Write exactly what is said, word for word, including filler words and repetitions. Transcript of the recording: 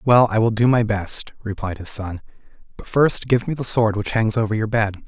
"Well, I will do my best," replied his son. "But first give me the sword which hangs over your bed,